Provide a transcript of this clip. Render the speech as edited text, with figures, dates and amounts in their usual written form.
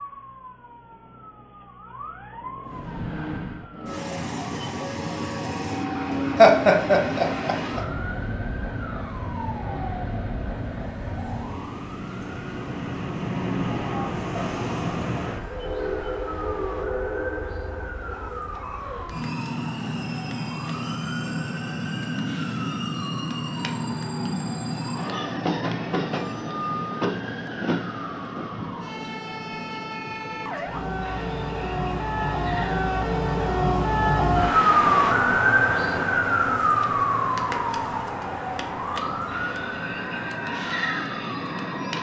(no speech)